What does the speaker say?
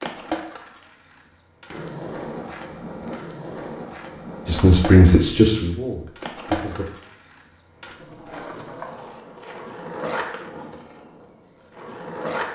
Just when spring sits just for a walk.